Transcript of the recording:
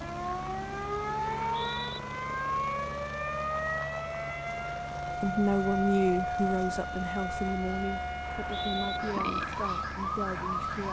And no one knew who rose up in health in the morning, but that they might be able to start and driving throughout.